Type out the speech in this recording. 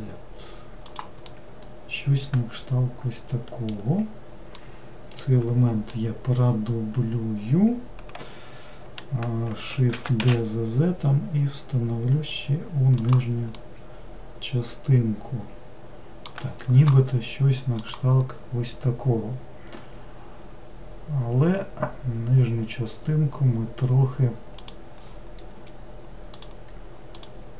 Щось на кшталт ось такого. Цей елемент я продублюю. Shift-D за Z і встановлю ще у нижню частинку. Так, нібито щось на кшталт ось такого. Але нижню частинку ми трохи